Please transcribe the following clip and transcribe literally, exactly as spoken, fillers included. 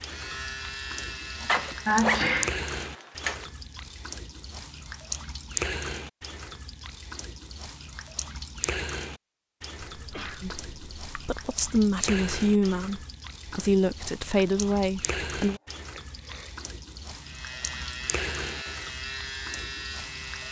Back. But what's the matter with you, man? As he looked, it faded away, and